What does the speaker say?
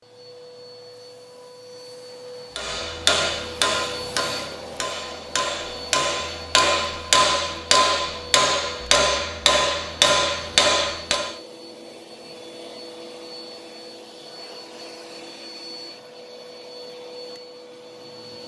(no speech)